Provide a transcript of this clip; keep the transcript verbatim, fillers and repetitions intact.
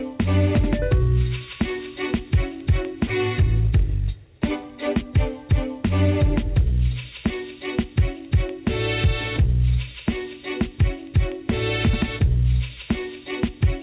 (no speech)